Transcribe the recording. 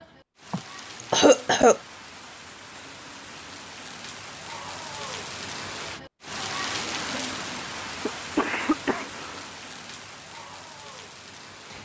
(no speech)